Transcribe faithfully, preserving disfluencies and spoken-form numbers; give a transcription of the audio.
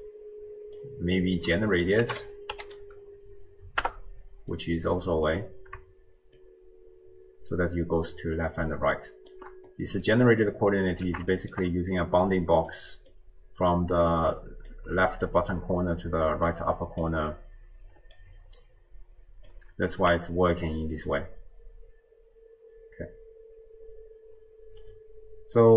maybe generated, which is also a way, so that you goes to left and right. This generated coordinate is basically using a bounding box from the left bottom corner to the right upper corner. That's why it's working in this way. Okay. So